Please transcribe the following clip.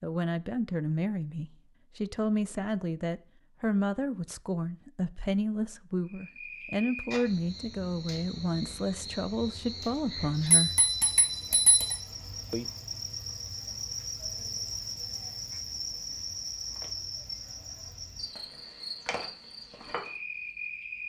But when I begged her to marry me, she told me sadly that her mother would scorn a penniless wooer and implored me to go away at once lest trouble should fall upon her.